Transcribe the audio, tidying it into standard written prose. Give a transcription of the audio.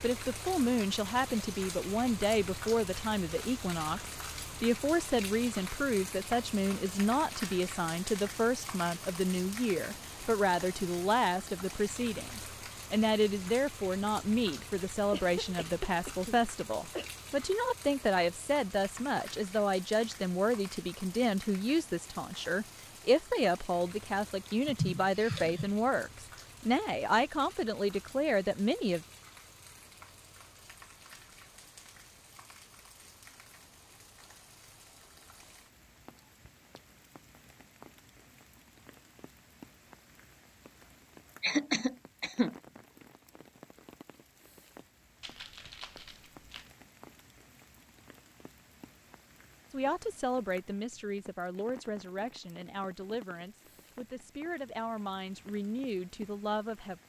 But if the full moon shall happen to be but one day before the time of the equinox, the aforesaid reason proves that such moon is not to be assigned to the first month of the new year, but rather to the last of the preceding, and that it is therefore not meet for the celebration of the Paschal festival. But do not think that I have said thus much, as though I judge them worthy to be condemned who use this tonsure, if they uphold the Catholic unity by their faith and works. Nay, I confidently declare that many of we ought to celebrate the mysteries of our Lord's resurrection and our deliverance with the spirit of our minds renewed to the love of heaven.